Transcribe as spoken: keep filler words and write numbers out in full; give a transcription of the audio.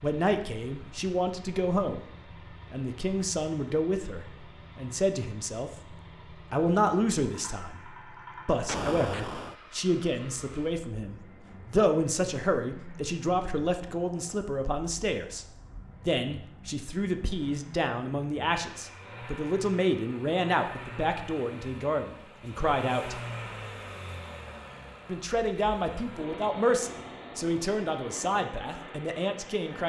When night came, she wanted to go home, and the king's son would go with her, and said to himself, "I will not lose her this time." But, however, she again slipped away from him, though in such a hurry that she dropped her left golden slipper upon the stairs. Then she threw the peas down among the ashes, but the little maiden ran out at the back door into the garden, and cried out, "I've been treading down my people without mercy." So he turned onto a side path, and the ant king cried